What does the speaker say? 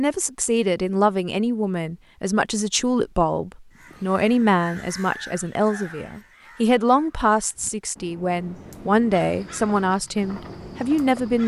never succeeded in loving any woman as much as a tulip bulb, nor any man as much as an Elzevir. He had long passed 60 when, one day, someone asked him, "Have you never been